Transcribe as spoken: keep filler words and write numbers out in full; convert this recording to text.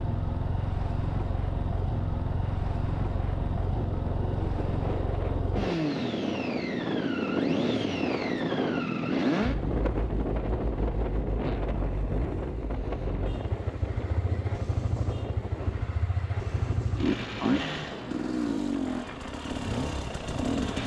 (no speech)